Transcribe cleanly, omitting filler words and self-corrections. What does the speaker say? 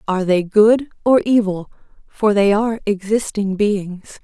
Are they good or evil? For they are existing beings.